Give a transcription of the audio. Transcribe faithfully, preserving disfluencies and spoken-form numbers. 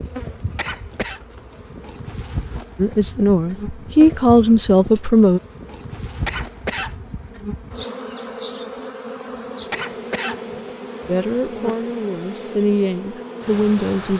It's the North. He called himself a promoter. Better or no worse than a Yank. The windows was